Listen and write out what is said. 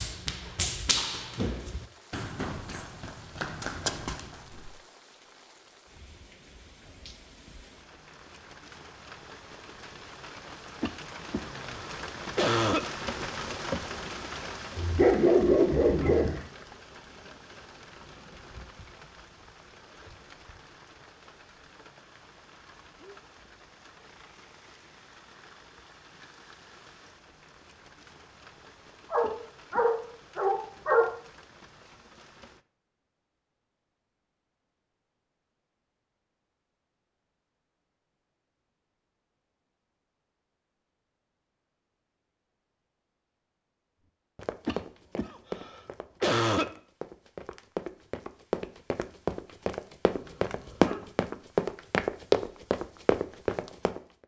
(no speech)